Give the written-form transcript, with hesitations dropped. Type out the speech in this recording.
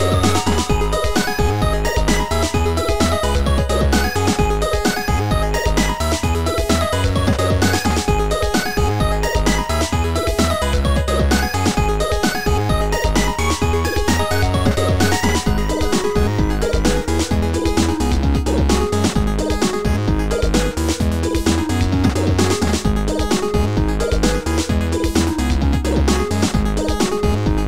(no speech)